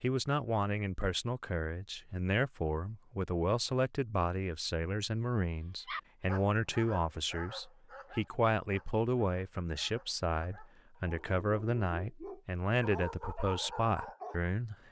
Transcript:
He was not wanting in personal courage, and therefore, with a well-selected body of sailors and marines, and 1 or 2 officers, he quietly pulled away from the ship's side under cover of the night and landed at the proposed spot.